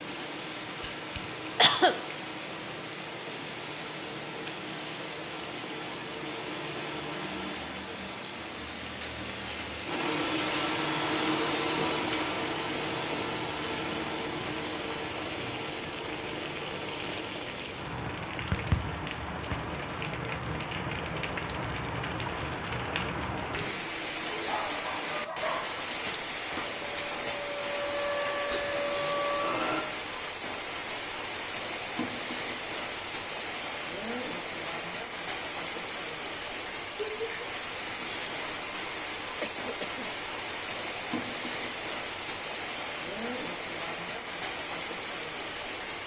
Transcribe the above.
(no speech)